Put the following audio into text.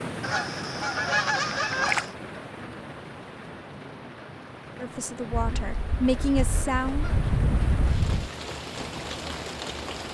Surface of the water, making a sound.